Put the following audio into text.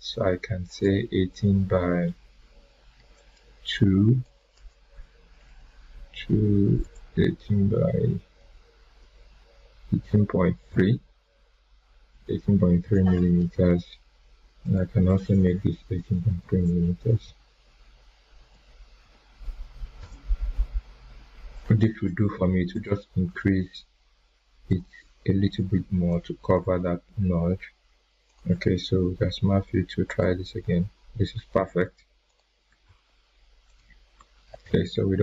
So I can say 18 by 2 to 18 by 18.3 millimeters, and I can also make this 18.3 millimeters. What this will do for me to just increase it a little bit more to cover that notch. Okay, so that's Smart Fit to try this again. This is perfect. Okay, so we don't